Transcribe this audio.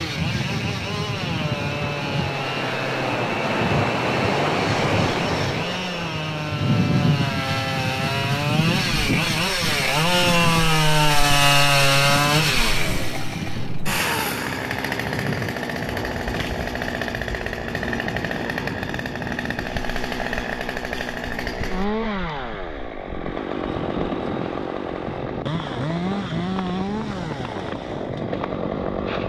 (no speech)